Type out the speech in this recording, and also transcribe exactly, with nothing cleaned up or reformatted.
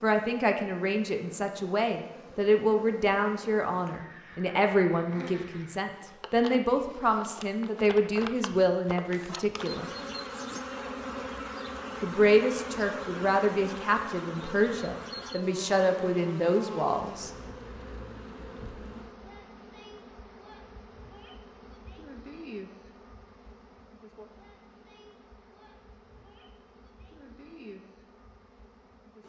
For I think I can arrange it in such a way that it will redound to your honor, and everyone will give consent." Then they both promised him that they would do his will in every particular. The bravest Turk would rather be a captive in Persia than be shut up within those walls.